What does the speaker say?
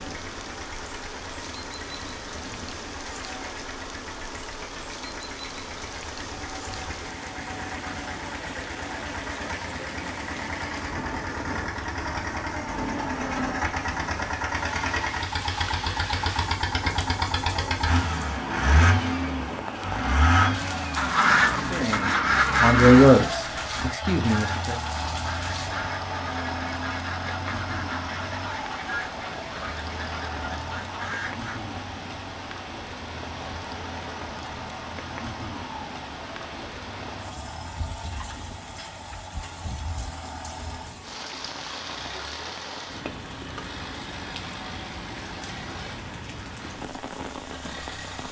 Rose. Excuse me, Mr. Jack.